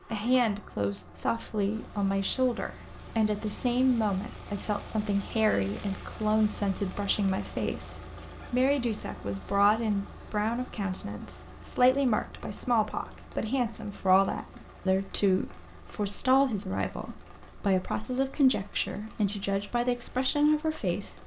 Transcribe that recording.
A hand closed softly on my shoulder, and at the same moment I felt something hairy and cologne scented brushing my face. Mary Dusak was broad and brown of countenance, slightly marked by smallpox, but handsome for all that. To forestall his arrival by a process of conjecture, and to judge by the expression of her face,